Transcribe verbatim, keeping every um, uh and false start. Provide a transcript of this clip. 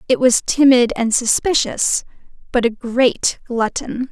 It was timid and suspicious, but a great glutton.